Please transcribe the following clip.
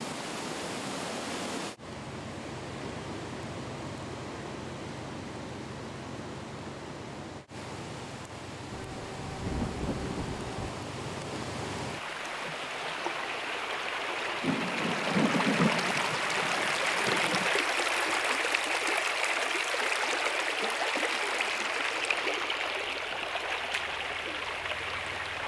(no speech)